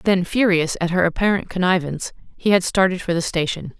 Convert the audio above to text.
Then, furious at her apparent connivance, he had started for the station.